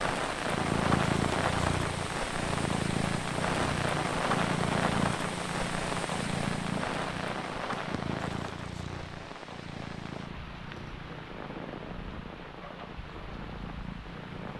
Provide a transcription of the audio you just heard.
(no speech)